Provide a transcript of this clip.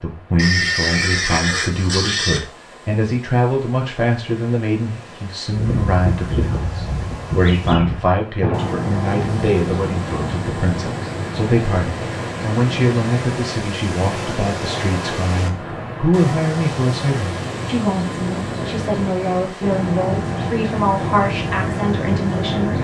The wind slowly promised to do what it could, and as he traveled much faster than the maiden, he soon arrived at the palace, where he found 5 tailors working night and day at the wedding clothes of the princess. So they parted, and when she arrived at the city, she walked about the streets crying, "Who will hire me for a servant?" "She wants me," she said in a low, feeling voice, free from all harsh accent or intonation.